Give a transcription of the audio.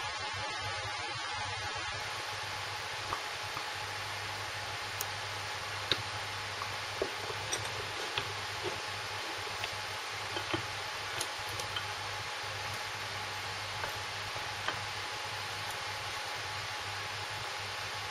(no speech)